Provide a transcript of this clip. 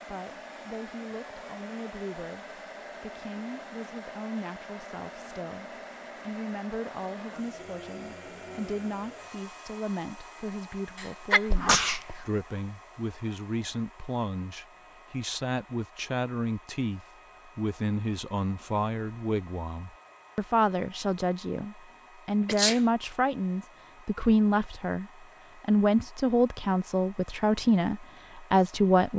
But, though he looked only a Bluebird, the king was his own natural self still, and remembered all his misfortunes, and did not cease to lament for his beautiful Fiorina. Dripping with his recent plunge, he sat with chattering teeth within his unfired wigwam. Her father shall judge you. And very much frightened, the queen left her, and went to hold counsel with Troutina as to what